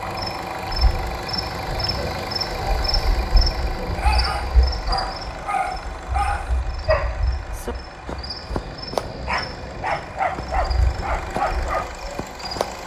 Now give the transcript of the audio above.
(no speech)